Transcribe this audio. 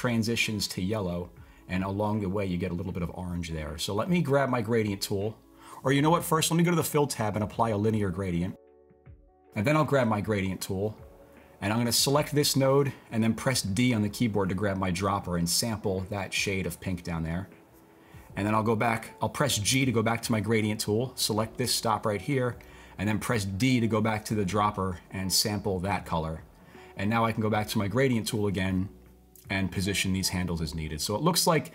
transitions to yellow, and along the way you get a little bit of orange there. So let me grab my gradient tool, or you know what, first let me go to the Fill tab and apply a linear gradient. And then I'll grab my gradient tool, and I'm going to select this node and then press D on the keyboard to grab my dropper and sample that shade of pink down there. And then I'll go back, I'll press G to go back to my gradient tool, select this stop right here, and then press D to go back to the dropper and sample that color. And now I can go back to my gradient tool again and position these handles as needed. So it looks like